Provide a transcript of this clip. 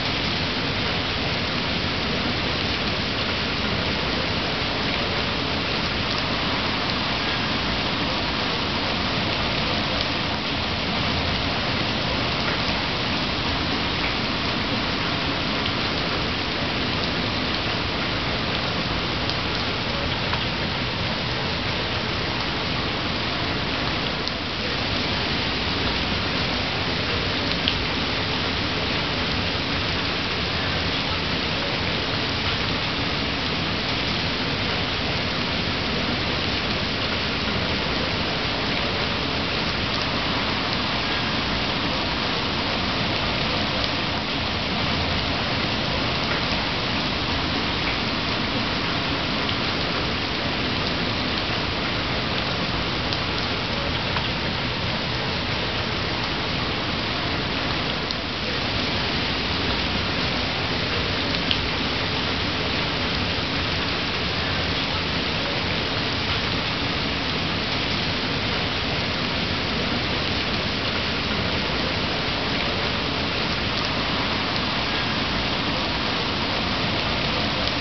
(no speech)